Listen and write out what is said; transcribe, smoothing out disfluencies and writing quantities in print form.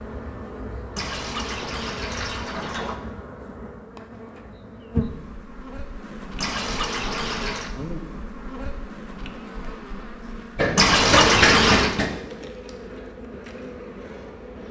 (no speech)